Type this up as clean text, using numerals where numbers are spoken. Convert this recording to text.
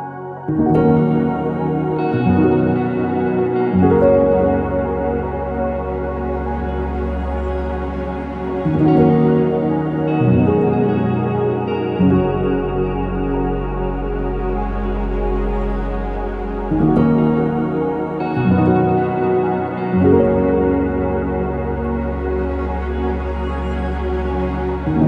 (no speech)